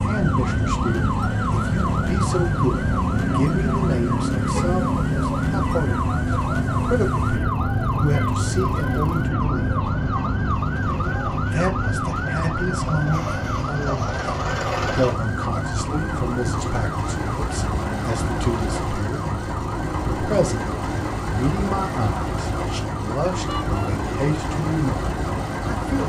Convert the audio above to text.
and Mr. Steve, if you'd be so good, give me the names of some critical who have to see in order to believe. That was the happiest moment of my life. Felt unconsciously from Mrs. Packard's lips as the two disappeared. Presently, meeting my eyes, she blushed and made haste to remark,